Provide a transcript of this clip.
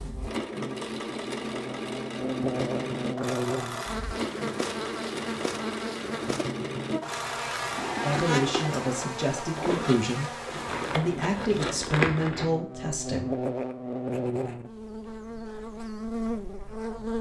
Formulation of a suggested conclusion, and the acting experimental testing.